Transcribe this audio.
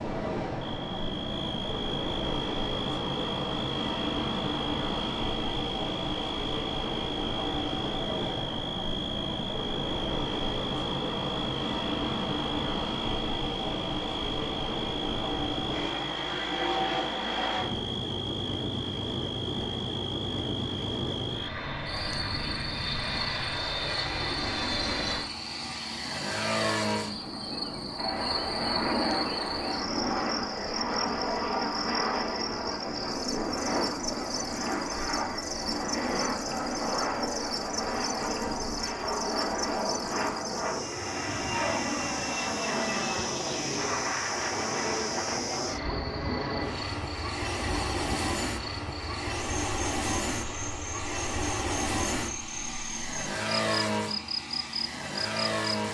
(no speech)